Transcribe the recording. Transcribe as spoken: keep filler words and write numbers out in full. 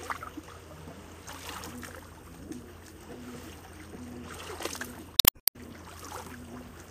(no speech)